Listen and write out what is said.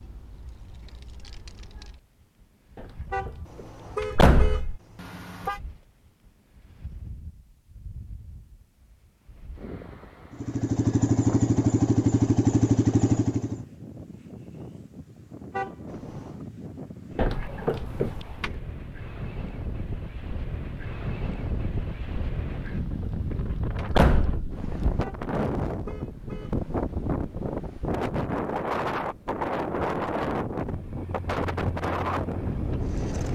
(no speech)